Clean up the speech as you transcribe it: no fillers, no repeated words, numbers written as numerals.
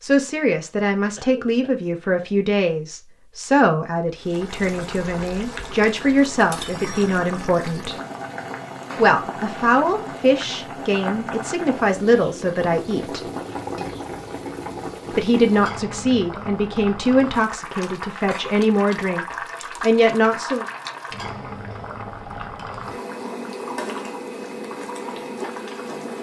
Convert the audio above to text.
so serious that I must take leave of you for a few days. So," added he, turning to Renée, "judge for yourself if it be not important." "Well, a fowl, fish, game, it signifies little so that I eat." But he did not succeed, and became too intoxicated to fetch any more drink, and yet not so...